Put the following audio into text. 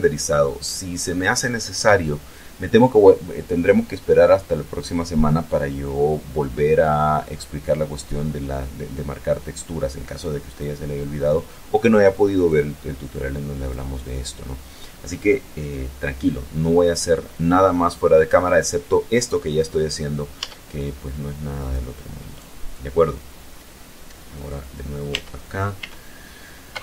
renderizado. Si se me hace necesario, me temo que tendremos que esperar hasta la próxima semana para yo volver a explicar la cuestión de marcar texturas, en caso de que usted ya se le haya olvidado o que no haya podido ver el tutorial en donde hablamos de esto, ¿no? Así que tranquilo, no voy a hacer nada más fuera de cámara excepto esto que ya estoy haciendo, que pues no es nada del otro mundo. ¿De acuerdo? Ahora de nuevo acá.